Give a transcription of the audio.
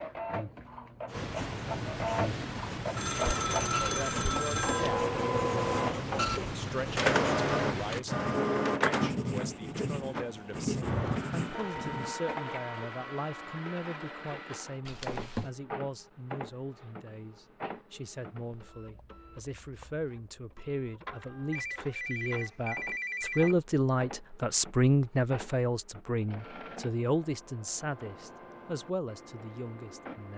Stretch was the eternal desert of sin. I'm positive and certain, Diana, that life can never be quite the same again as it was in those olden days, she said mournfully, as if referring to a period of at least 50 years back. Thrill of delight that spring never fails to bring to the oldest and saddest, as well as to the youngest and